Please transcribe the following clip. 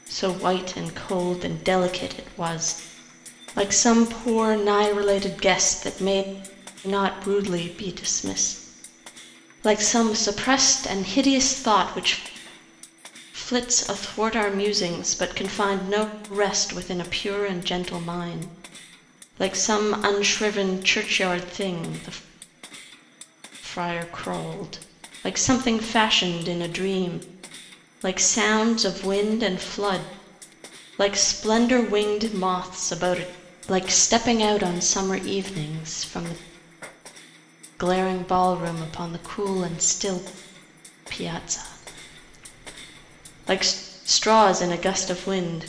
So white and cold and delicate it was, like some poor nigh-related guest that may not rudely be dismissed, like some suppressed and hideous thought which flits athwart our musings but can find no rest within a pure and gentle mind, like some unshriven churchyard thing, the friar crawled, like something fashioned in a dream, like sounds of wind and flood, like splendor-winged moths about it, like stepping out on summer evenings from the glaring ballroom upon the cool and still piazza, like straws in a gust of wind,